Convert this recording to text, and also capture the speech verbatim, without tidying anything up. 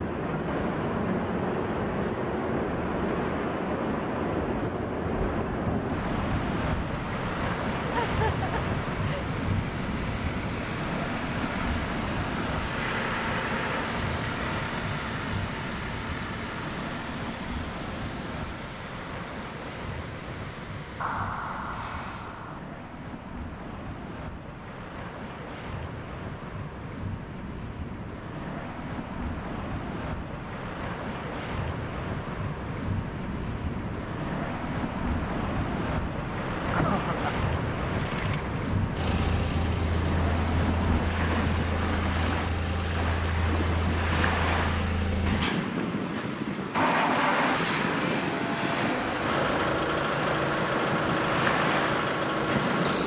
(no speech)